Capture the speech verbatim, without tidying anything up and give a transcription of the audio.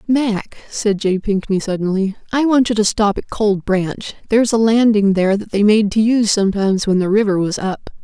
"Mac," said J. Pinkney suddenly, "I want you to stop at Cold Branch. There's a landing there that they made to use sometimes when the river was up."